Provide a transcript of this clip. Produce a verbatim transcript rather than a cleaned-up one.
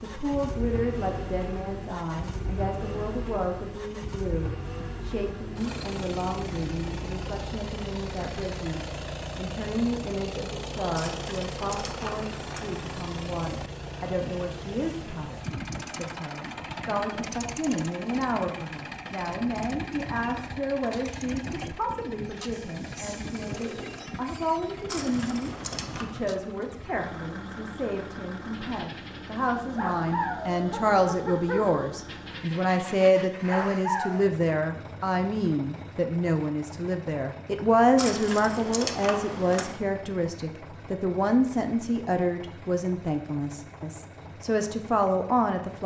The pool glittered like a dead man's eye, and as the world of woe the breeze blew, shaking and elongating the reflection of the moon without breaking it, and turning the image of the stars to a phosphoric streak upon the water. "I don't know where she is, Papa," said Harry. "Golly keeps back in in nearly an hour, perhaps." Now and then he asked her whether she could possibly forgive him, and he answered, "I have already forgiven you, Henry." He chose her words carefully, and so saved him from panic. "The house is mine, and Charles, it will be yours. And when I say that no one is to live there, I mean that no one is to live there." It was as remarkable as it was characteristic that the one sentence he uttered was in thankfulness, so as to follow on at the